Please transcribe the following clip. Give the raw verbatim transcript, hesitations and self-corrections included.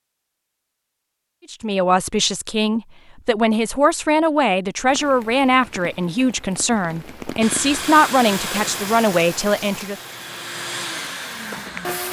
Reached me, O auspicious king, that when his horse ran away, the treasurer ran after it in huge concern, and ceased not running to catch the runaway till it entered a...